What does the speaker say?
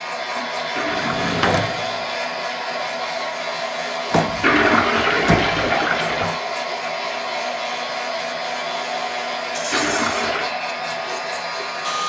(no speech)